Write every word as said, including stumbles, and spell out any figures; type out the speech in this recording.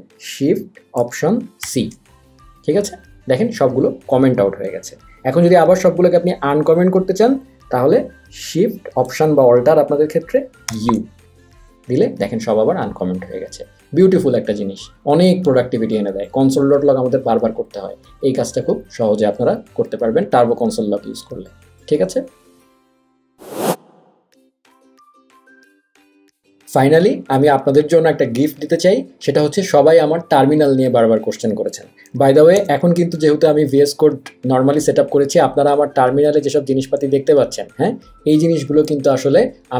Shift option C. ঠিক আছে, দেখেন সবগুলো কমেন্ট আউট হয়ে গেছে। এখন যদি আবার সবগুলোকে আপনি আনকমেন্ট করতে চান তাহলে শিফট অপশন বা অল্টার আপনাদের ক্ষেত্রে ইউ দিলে দেখেন সব আবার আনকমেন্ট হয়ে গেছে। বিউটিফুল একটা জিনিস, অনেক প্রোডাক্টিভিটি এনে দেয়। কনসোল ডট লগ আমাদের বারবার করতে হয়, এই কাজটা খুব সহজে আপনারা করতে পারবেন টার্বো কনসোল লগ ইউজ করলে। ঠিক আছে, ফাইনালি আমি আপনাদের জন্য একটা গিফট দিতে চাই, সেটা হচ্ছে সবাই আমার টার্মিনাল নিয়ে বারবার কোশ্চেন করেছেন। বাই দ্য ওয়ে, এখন কিন্তু যেহেতু আমি VS code normally set up করেছি, আপনারা আমার টার্মিনালে যেসব জিনিসপাতি দেখতে পাচ্ছেন, হ্যাঁ এই জিনিসগুলো কিন্তু আসলে